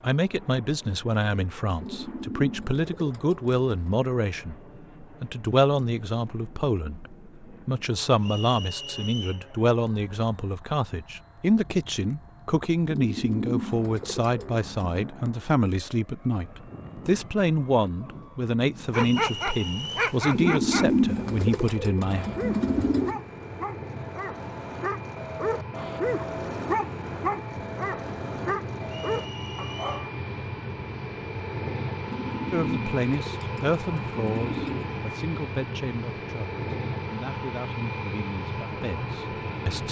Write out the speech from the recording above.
I make it my business when I am in France to preach political goodwill and moderation, and to dwell on the example of Poland, much as some alarmists in England dwell on the example of Carthage. In the kitchen, cooking and eating go forward side by side, and the family sleep at night. This plain wand, with 1/8 of an inch of pin, was indeed a sceptre when he put it in my hand. Of the plainest earthen floors, a single bedchamber for travellers, and that without an inconvenience but beds.